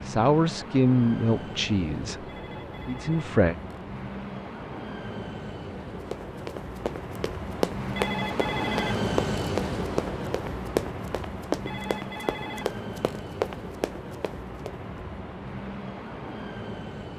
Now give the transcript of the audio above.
Sour skim milk cheese, eaten fresh.